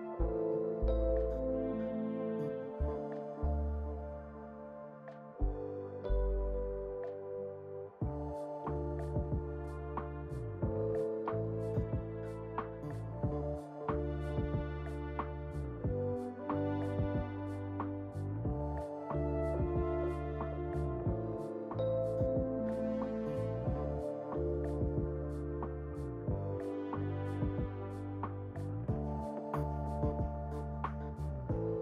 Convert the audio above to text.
(no speech)